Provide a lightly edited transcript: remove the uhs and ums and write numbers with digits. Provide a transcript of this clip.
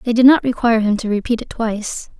They did not require him to repeat it twice.